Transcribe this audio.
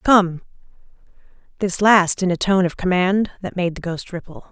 Come." This last in a tone of command that made the ghost ripple.